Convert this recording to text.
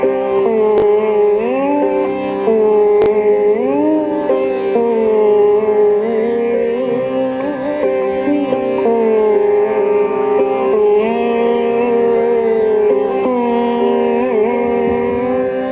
(no speech)